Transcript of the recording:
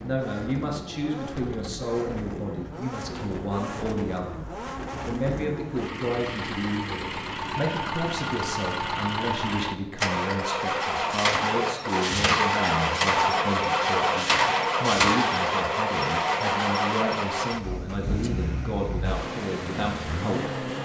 No, you must choose between your soul and your body. You must kill one or the other. The memory of the good drives you to the evil. Make a corpse of yourself unless you wish to become your own scripture. Lord School, Morgan Ham, Acquainted Churches. My religion is not heavenly, heaven is right or single, and I believe in God without fear, without hope.